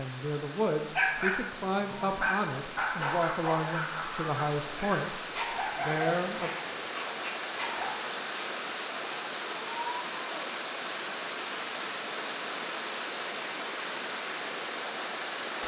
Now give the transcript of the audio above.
near the woods, we could climb up on it and walk along to the highest point. There,